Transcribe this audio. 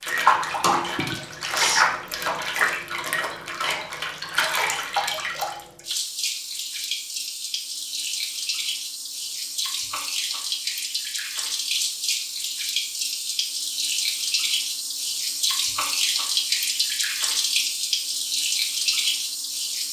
(no speech)